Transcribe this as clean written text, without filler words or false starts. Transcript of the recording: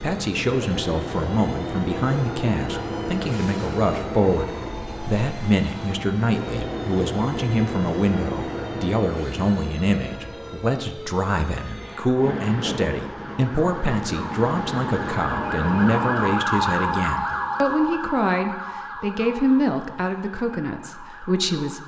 Patsy shows himself for a moment from behind the cask, thinking to make a rush forward. That minute, Mr. Knightley, who was watching him from a window, the other was only an image, lets drive him, cool and steady, and poor Patsy drops like a cock and never raised his head again. But when he cried, they gave him milk out of the coconuts, which he was